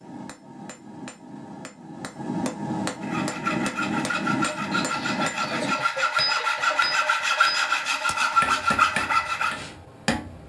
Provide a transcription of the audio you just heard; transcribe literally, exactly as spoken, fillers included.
(no speech)